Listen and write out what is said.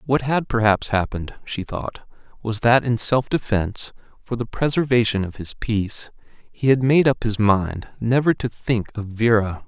What had perhaps happened, she thought, was that in self-defense, for the preservation of his peace, he had made up his mind never to think of Vera